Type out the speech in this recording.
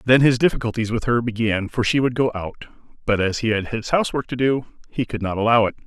Then his difficulties with her began, for she would go out, but as he had his housework to do, he could not allow it.